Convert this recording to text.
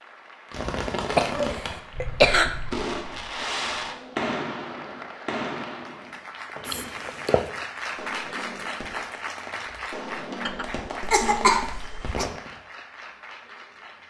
(no speech)